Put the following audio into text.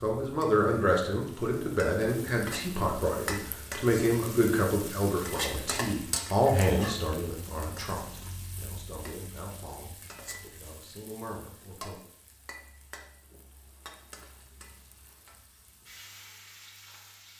So his mother undressed him, put him to bed, and had a teapot brought in to make him a good cup of elderflower tea. All hands started on a trot. Now stumbling, now falling, without a single murmur or comfort.